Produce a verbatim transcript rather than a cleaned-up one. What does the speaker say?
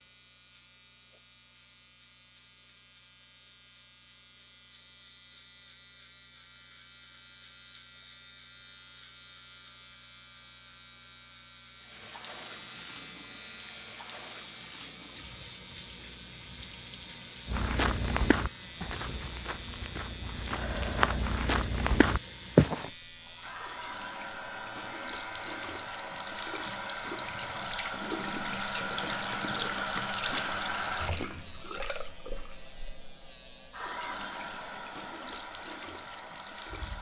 (no speech)